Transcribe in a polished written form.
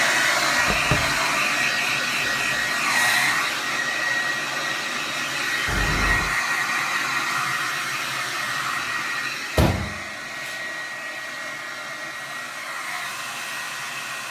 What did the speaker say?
(no speech)